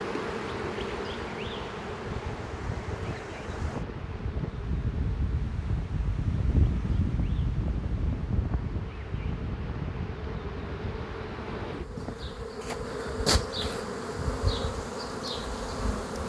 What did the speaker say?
(no speech)